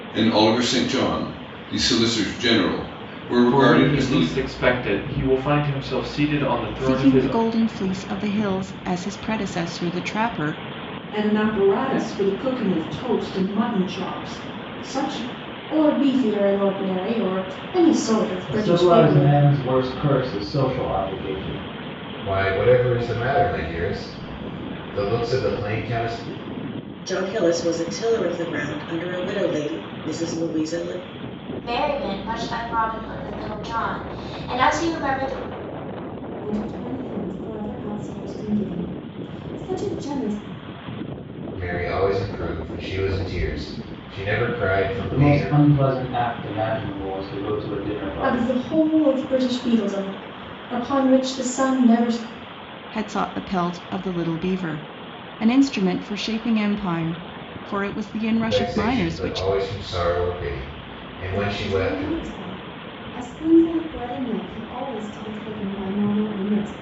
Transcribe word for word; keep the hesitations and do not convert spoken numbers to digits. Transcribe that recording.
and Oliver Saint John, the Solicitor General, were regarded as the least expected. He will find himself seated on the throne of his... Seeking the golden fleece of the hills as his predecessor, the trapper, and an apparatus for the cooking of toast and mutton chops, such or beefier in ordinary, or any sort of British food. A civilized man's worst curse is social obligation. Why, whatever is the matter, my dears? The looks of the plain cast... John Hillis was a tiller of the ground under a widow lady, Missus Louisa Lin. Merriment, much like Robin Hood and Little John, and as he remembered... Such a generous... Mary always improved when she was in tears. She never cried from the most unpleasant act imaginable was to go to a dinner party. Out of the whole of British beadledom, upon which the sun never... had sought the pelt of the little beaver, an instrument for shaping empire, for it was the inrush of miners which... always from sorrow or pity, and when she wept... A spoonful of bread and milk had always to be taken by Mama and Miss.